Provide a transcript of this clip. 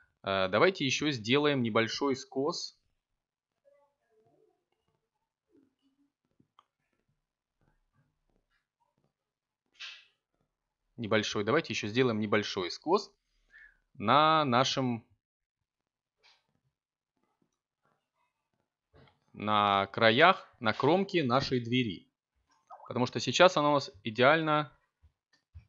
Давайте еще сделаем небольшой скос. Давайте еще сделаем небольшой скос на краях, на кромке нашей двери. Потому что сейчас она у нас идеально